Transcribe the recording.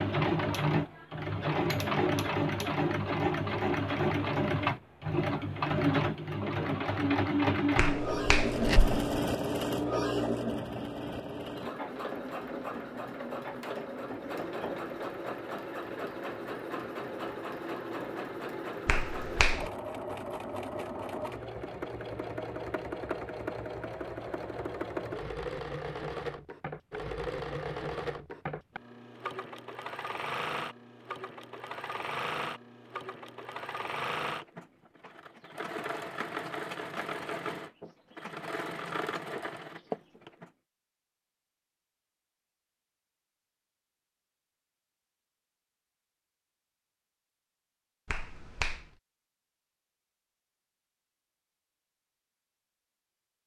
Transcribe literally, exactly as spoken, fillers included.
(no speech)